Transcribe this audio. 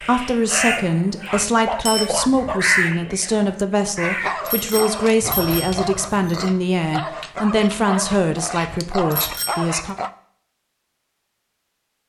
After a second, a slight cloud of smoke was seen at the stern of the vessel, which rose gracefully as it expanded in the air, and then Franz heard a slight report. "He has come."